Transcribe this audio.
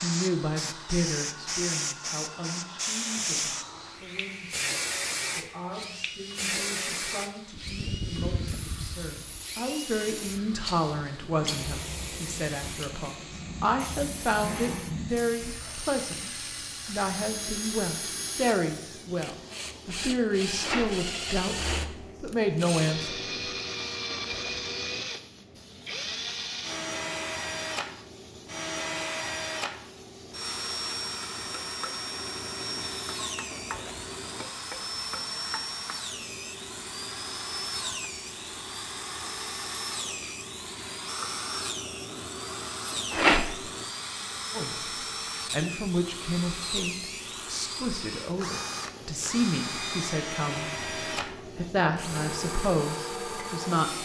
He knew by bitter experience how unchangeable the obstinacy of trying to eat the most absurd. I was very intolerant, wasn't I? He said after a pause. I have found it very pleasant, and I have been well, very well. The theory still looked doubtful, but made no answer. And from which came a faint, exquisite odor. To see me, he said calmly. But that, I suppose, was not